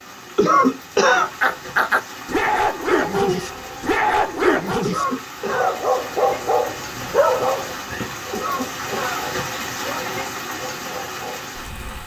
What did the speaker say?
(no speech)